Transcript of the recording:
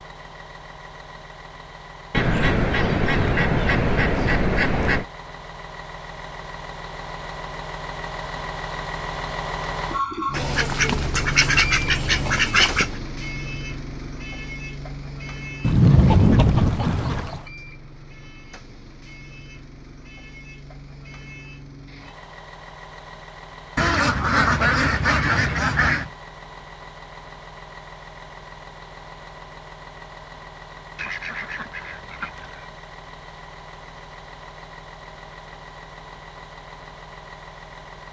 (no speech)